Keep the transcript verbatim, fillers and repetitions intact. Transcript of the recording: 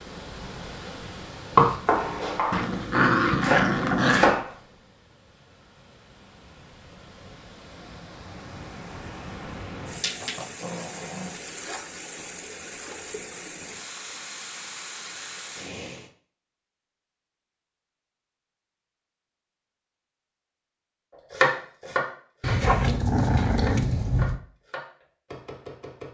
(no speech)